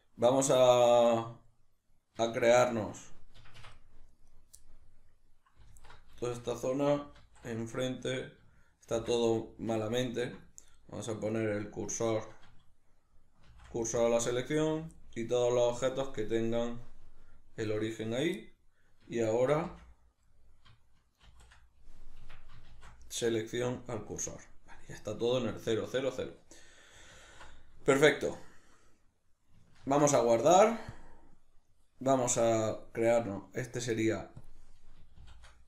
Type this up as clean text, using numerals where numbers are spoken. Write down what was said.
Vamos a crearnos toda esta zona. Enfrente está todo malamente. Vamos a poner el cursor a la selección y todos los objetos que tengan el origen ahí. Y ahora selección al cursor. Vale, ya está todo en el 0, 0, 0. Perfecto. Vamos a guardar. Vamos a crearnos. Este sería